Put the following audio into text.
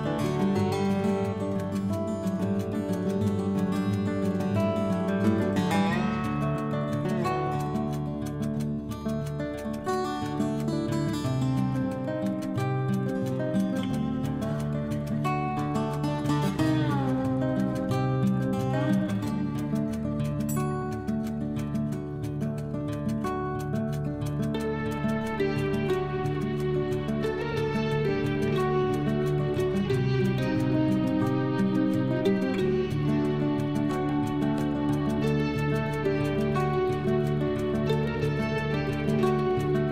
(no speech)